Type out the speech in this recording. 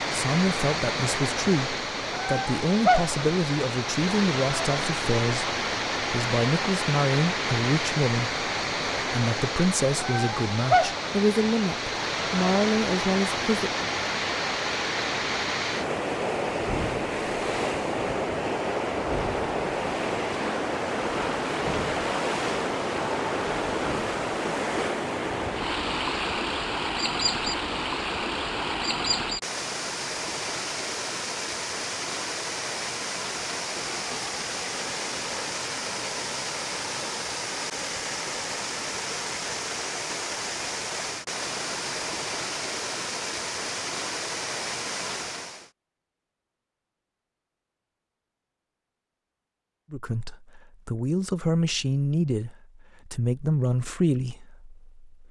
Samuel felt that this was true, that the only possibility of retrieving the Rostovs' affairs was by Nicholas marrying a rich woman, and that the princess was a good match. There was a limit, morally as well as physically. The wheels of her machine needed to make them run freely.